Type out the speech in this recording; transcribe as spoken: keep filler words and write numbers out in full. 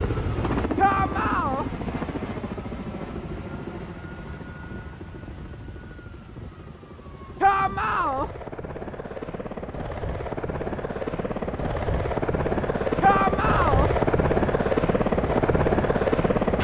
Come on! Come on!